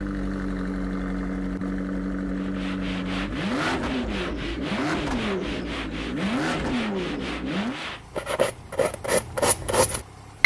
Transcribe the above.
(no speech)